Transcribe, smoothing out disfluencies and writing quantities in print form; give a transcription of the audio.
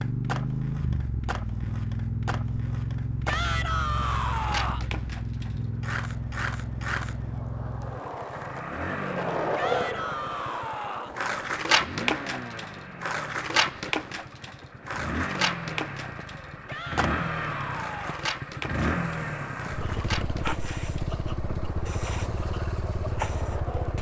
(no speech)